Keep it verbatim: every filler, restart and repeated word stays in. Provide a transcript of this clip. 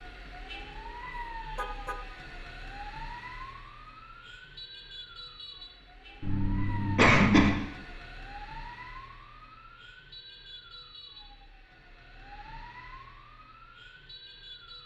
(no speech)